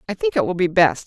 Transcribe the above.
I think it will be best